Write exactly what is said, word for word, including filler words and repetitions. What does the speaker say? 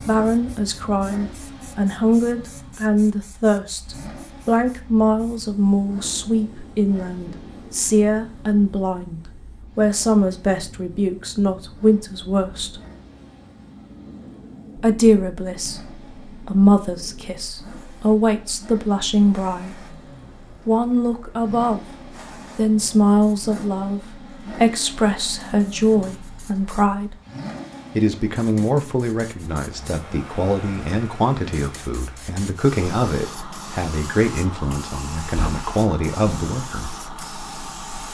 barren as crime, and hungered and thirst. Blank miles of moor sweep inland, sere and blind, where summer's best rebukes not winter's worst. A dearer bliss, a mother's kiss, awaits the blushing bride. One look above, then smiles of love express her joy and pride. It is becoming more fully recognized that the quality and quantity of food and the cooking of it have a great influence on the economic quality of the worker.